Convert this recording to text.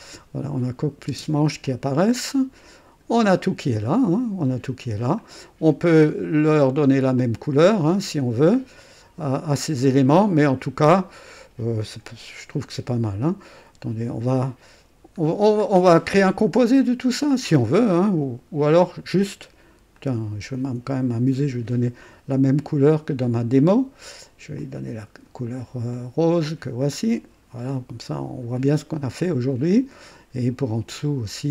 Voilà, on a coque plus manche qui apparaissent. On a tout qui est là, hein, on a tout qui est là. On peut leur donner la même couleur, hein, si on veut, à ces éléments, mais en tout cas, je trouve que c'est pas mal. Hein. Attendez, on va créer un composé de tout ça, si on veut, hein, ou alors juste, tiens, je vais quand même m'amuser, je vais donner la même couleur que dans ma démo. Je vais lui donner la couleur rose que voici. Voilà, comme ça, on voit bien ce qu'on a fait aujourd'hui. Et pour en dessous aussi.